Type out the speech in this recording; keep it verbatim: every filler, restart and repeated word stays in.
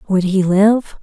Would he live?